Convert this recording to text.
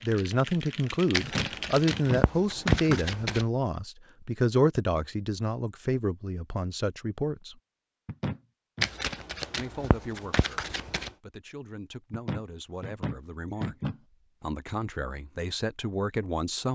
There is nothing to conclude other than that hosts of data have been lost because orthodoxy does not look favorably upon such reports. May fault of your work, sir, but the children took no notice whatever of the remark. On the contrary, they set to work at once sewing.